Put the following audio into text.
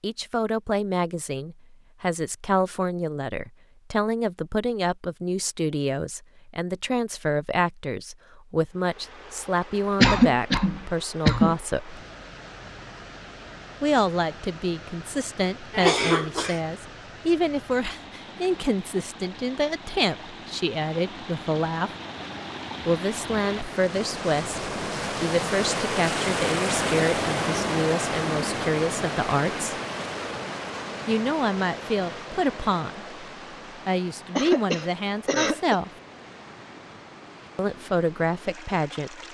Each Photoplay magazine has its California letter, telling of the putting up of new studios and the transfer of actors, with much slap-you-on-the-back personal gossip. We all like to be consistent, as Annie says, even if we're inconsistent in the attempt, she added with a laugh. Will this land furthest west be the first to capture the inner spirit of this newest and most curious of the arts? You know I might feel put upon. I used to be one of the hands myself. Photographic pageant